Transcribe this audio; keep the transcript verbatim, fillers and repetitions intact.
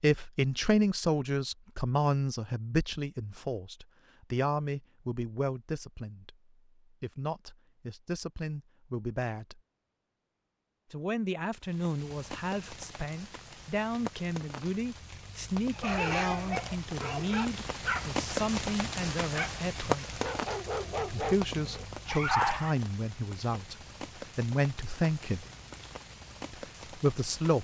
If in training soldiers commands are habitually enforced, the army will be well disciplined. If not, its discipline will be bad. When the afternoon was half spent, down came the goody, sneaking along into the mead with something under her apron. Confucius chose a time when he was out, and went to thank him. With the slope